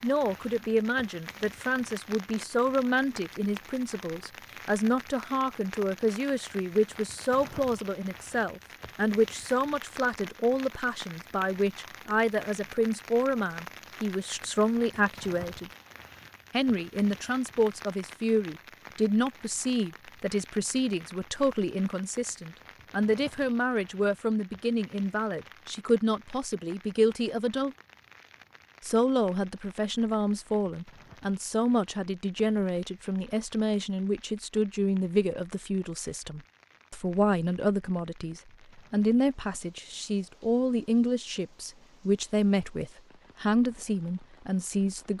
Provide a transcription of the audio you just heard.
Nor could it be imagined that Francis would be so romantic in his principles as not to hearken to a casuistry which was so plausible in itself, and which so much flattered all the passions by which, either as a prince or a man, he was strongly actuated. Henry, in the transports of his fury, did not perceive that his proceedings were totally inconsistent, and that if her marriage were from the beginning invalid, she could not possibly be guilty of adultery. So low had the profession of arms fallen, and so much had it degenerated from the estimation in which it stood during the vigour of the feudal system, for wine and other commodities, and in their passage seized all the English ships which they met with, hanged the seamen, and seized the